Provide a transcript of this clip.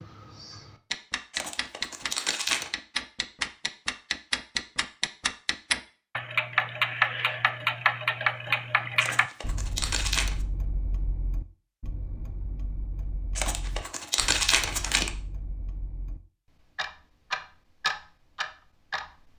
(no speech)